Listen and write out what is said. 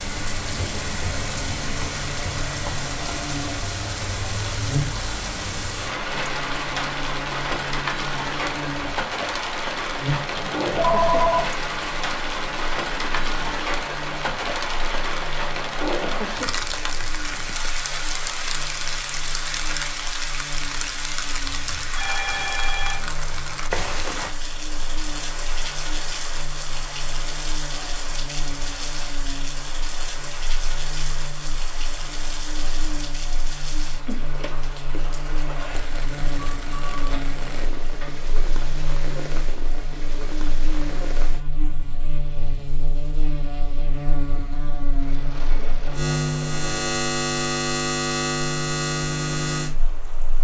(no speech)